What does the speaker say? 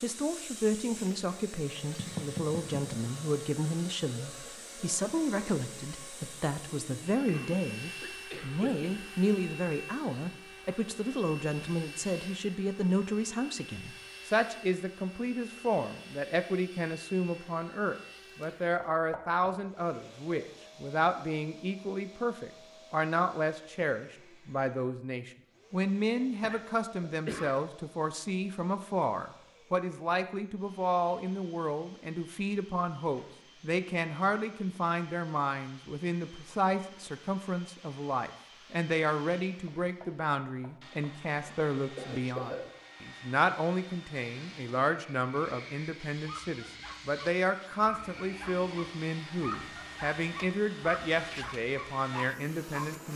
His thoughts reverting from this occupation to the little old gentleman who had given him the shilling, he suddenly recollected that that was the very day, nay, nearly the very hour, at which the little old gentleman had said he should be at the notary's house again. Such is the completest form that equity can assume upon earth, but there are 1,000 others which, without being equally perfect, are not less cherished by those nations. When men have accustomed themselves to foresee from afar what is likely to befall in the world and to feed upon hopes, they can hardly confine their minds within the precise circumference of life, and they are ready to break the boundary and cast their looks beyond. These not only contain a large number of independent citizens, but they are constantly filled with men who, having entered but yesterday upon their independent